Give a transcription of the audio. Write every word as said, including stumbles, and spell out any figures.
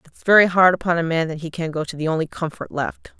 It's very hard upon a man that he can't go to the only comfort left.